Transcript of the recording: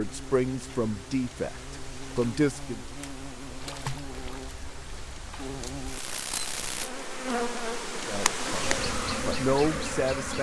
springs from defect, from discontent. But no satisfaction.